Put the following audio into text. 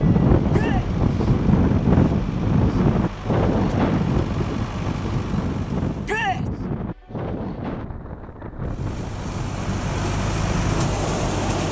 (no speech)